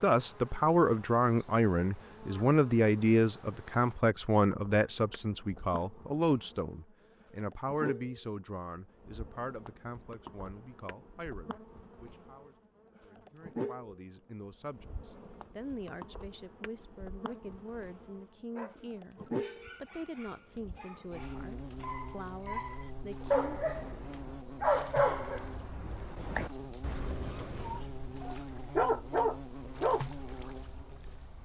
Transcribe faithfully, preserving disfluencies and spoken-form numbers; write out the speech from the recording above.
Thus, the power of drawing iron is one of the ideas of the complex one of that substance we call a lodestone, and a power to be so drawn is a part of the complex one we call iron, which powers inherent qualities in those subjects. Then the archbishop whispered wicked words in the king's ear, but they did not sink into his heart. Flower, the king...